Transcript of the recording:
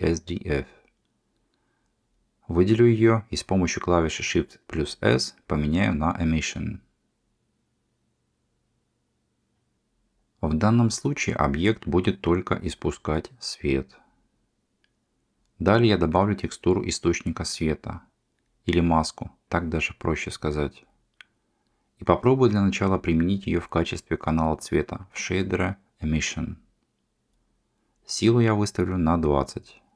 SDF. Выделю ее и с помощью клавиши Shift плюс S поменяю на Emission. В данном случае объект будет только испускать свет. Далее я добавлю текстуру источника света, или маску, так даже проще сказать. И попробую для начала применить ее в качестве канала цвета в шейдере Emission. Силу я выставлю на 20.